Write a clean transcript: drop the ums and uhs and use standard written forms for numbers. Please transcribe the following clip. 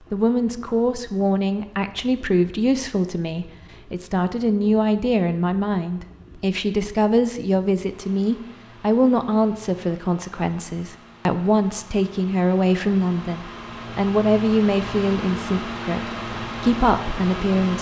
The women's course warning actually proved useful to me. It started a new idea in my mind. If she discovers your visit to me, I will not answer for the consequences, at once taking her away from London. And whatever you may feel in secret, keep up an appearance